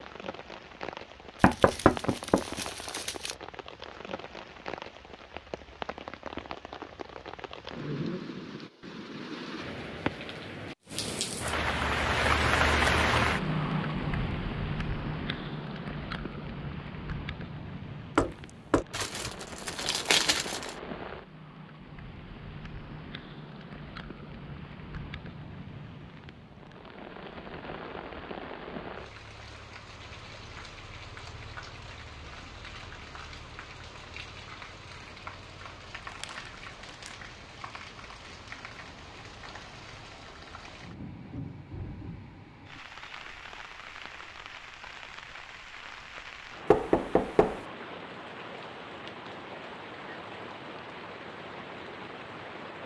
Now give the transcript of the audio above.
(no speech)